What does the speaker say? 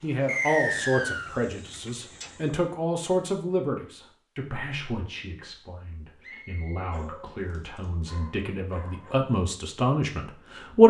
He had all sorts of prejudices and took all sorts of liberties. Mr. Bashwood, she explained, in loud, clear tones indicative of the utmost astonishment, what